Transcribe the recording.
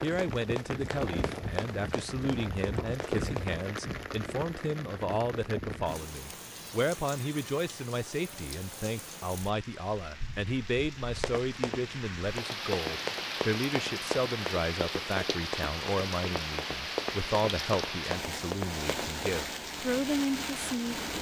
Here I went into the Caliph, and after saluting him and kissing hands, informed him of all that had befallen me. Whereupon he rejoiced in my safety and thanked Almighty Allah, and he bade my story be written in letters of gold. Their leadership seldom dries up a factory town or a mining region, with all the help the anti-saloon league can give. Throw them into the sea,